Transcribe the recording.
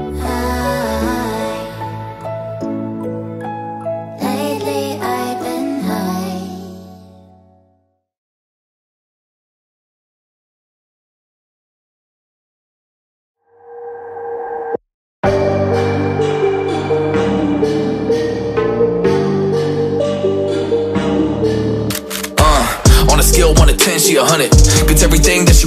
On a scale 1 to 10, she 100. Gets everything that she